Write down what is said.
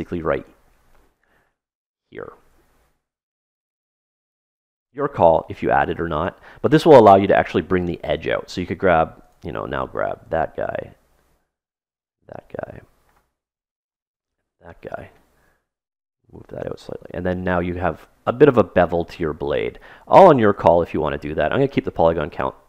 basically right here. Your call if you add it or not, but this will allow you to actually bring the edge out. So you could grab, you know, now grab that guy, that guy, that guy. Move that out slightly. And then now you have a bit of a bevel to your blade. All on your call if you want to do that. I'm going to keep the polygon count